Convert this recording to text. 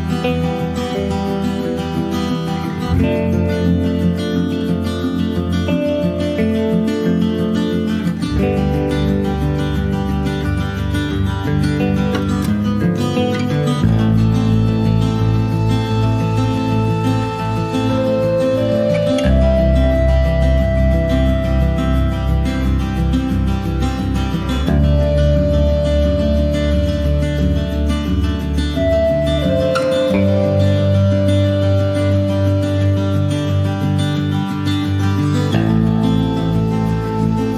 (no speech)